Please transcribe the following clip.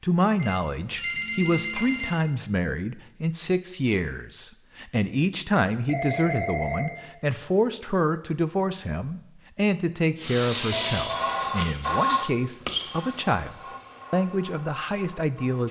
To my knowledge, he was 3 times married in 6 years, and each time he deserted the woman and forced her to divorce him and to take care of herself, and in one case of a child. Language of the highest idealism